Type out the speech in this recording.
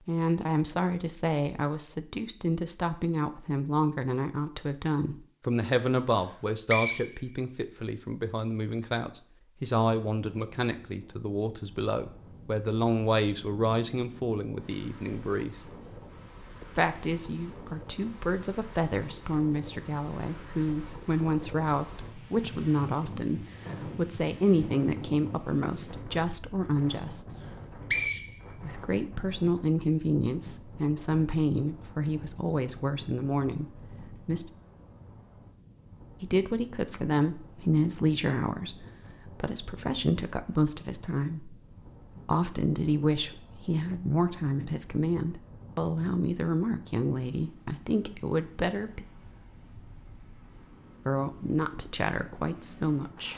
and I am sorry to say I was seduced into stopping out with him longer than I ought to have done. From the heaven above, where stars kept peeping fitfully from behind the moving clouds, his eye wandered mechanically to the waters below, where the long waves were rising and falling with the evening breeze. "The fact is, you are two birds of a feather," stormed Mr. Galloway, who, when once roused, which was not often, would say anything that came uppermost, just or unjust. With great personal inconvenience, and some pain, for he was always worse in the morning, he did what he could for them in his leisure hours, but his profession took up most of his time. Often did he wish he had more time at his command. "Allow me the remark, young lady. I think it would better be girl not to chatter quite so much."